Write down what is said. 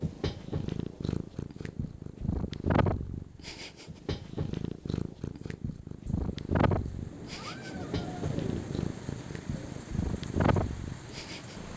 (no speech)